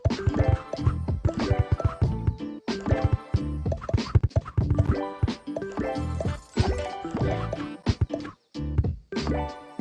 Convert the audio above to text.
(no speech)